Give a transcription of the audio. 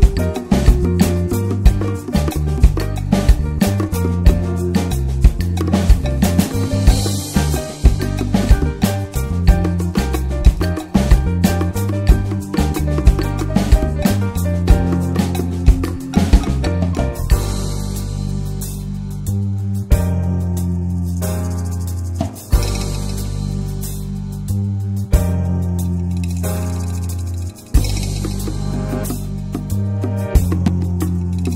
(no speech)